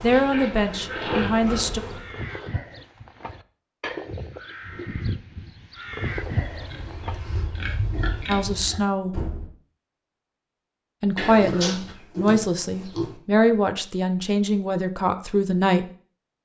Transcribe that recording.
There on the bench behind the store piles of snow. And quietly, noiselessly, Mary watched the unchanging weather caught through the night.